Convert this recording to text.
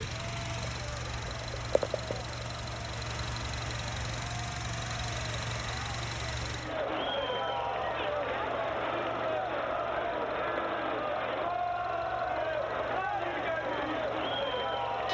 (no speech)